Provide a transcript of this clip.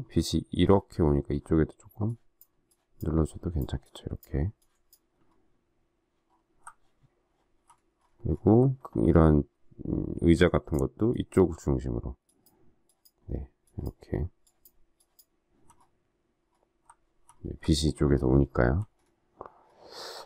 빛이 이렇게 오니까 이쪽에도 조금 눌러줘도 괜찮겠죠. 이렇게. 그리고 이런 의자 같은 것도 이쪽 중심으로, 네, 이렇게. 네, 빛이 이쪽에서 오니까요.